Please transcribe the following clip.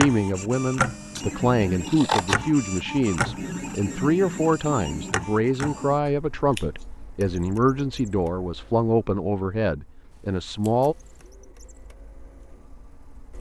screaming of women, the clang and hoot of the huge machines, and 3 or 4 times the brazen cry of a trumpet as an emergency door was flung open overhead, and a small